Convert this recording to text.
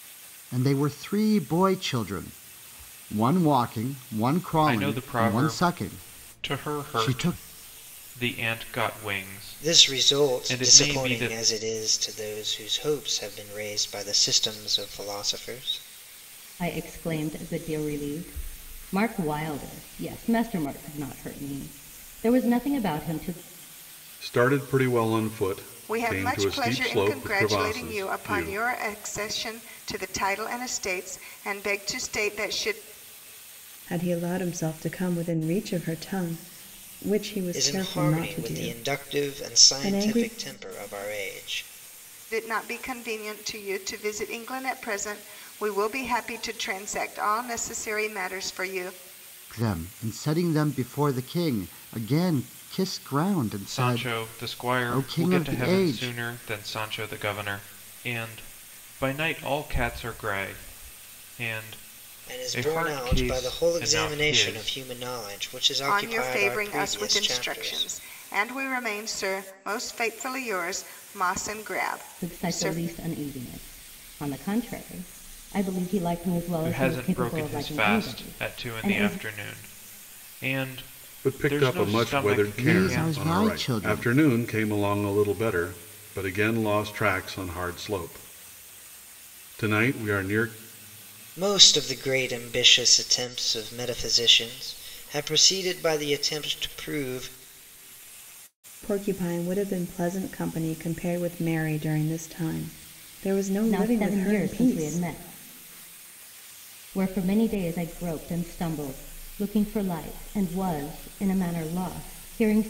and they were 3 boy children, one walking, one crawling, and one sucking. To her hurt, the ant got wings. This results, disappointing as it is to those whose hopes have been raised by the systems of philosophers. I exclaimed, a good deal relieved. Mark Wilder. Yes, Master Mark could not hurt me. There was nothing about him to... Started pretty well on foot. We have much pleasure in congratulating you upon your accession to the title and estates, and beg to state that should... Had he allowed himself to come within reach of her tongue, which he was careful not to do, the inductive and scientific temper of our age. If it not be convenient to you to visit England at present, we will be happy to transact all necessary matters for you. Them, and setting them before the king, again kissed ground and said, Sancho the squire will get to heaven sooner than Sancho the governor, and by night all cats are gray, and is borne out by the whole examination of human knowledge, which is occupied on your favoring us with instructions. And we remain, sir, most faithfully yours, Moss and Grab. With such the least uneasiness. On the contrary, I believe he liked me as well as he was capable of liking anybody. Who hasn't broken his fast at 2 in the afternoon. And but picked up a much-weathered cairn on our right. Afternoon came along a little better, but again lost tracks on hard slope. Tonight we are near... Most of the great ambitious attempts of metaphysicians have proceeded by the attempt to prove Porcupine would have been pleasant company compared with Mary during this time. There was no living with her in peace. Since we had met, where for many days I groped and stumbled, looking for light, and was, in a manner, lost, hearing